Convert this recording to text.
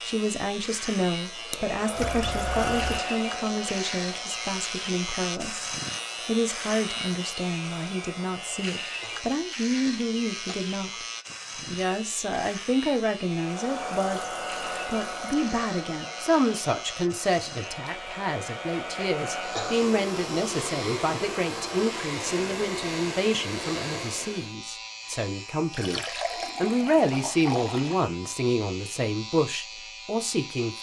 She was anxious to know, but asked the question partly to turn the conversation, which was fast becoming perilous. It is hard to understand why he did not see it, but I really believe he did not. Yes, I think I recognize it, but be bad again. Some such concerted attack has, of late years, been rendered necessary by the great increase in the winter invasion from overseas. Sony Company, and we rarely see more than one singing on the same bush, or seeking